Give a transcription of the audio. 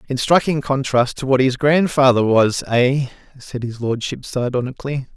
in striking contrast to what his grandfather was, said his lordship sardonically.